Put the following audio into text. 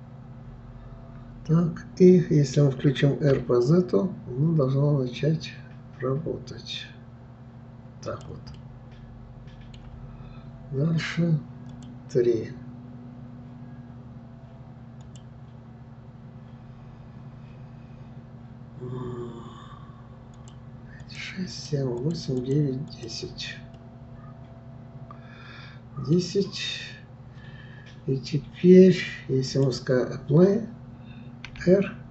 Так, и если мы включим RPZ, то оно должно начать работать. Так вот. Дальше 3. Шесть, 7, 8, 9, 10. 10. И теперь, если мы скажем apply R,